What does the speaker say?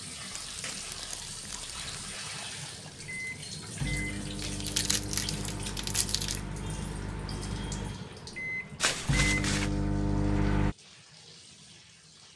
(no speech)